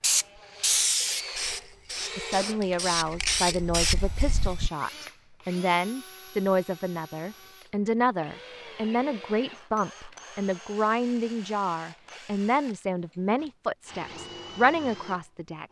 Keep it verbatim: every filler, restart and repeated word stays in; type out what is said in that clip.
Suddenly aroused by the noise of a pistol shot, and then the noise of another, and another, and then a great bump, and a grinding jar, and then the sound of many footsteps running across the deck,